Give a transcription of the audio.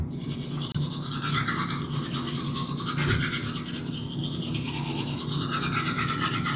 (no speech)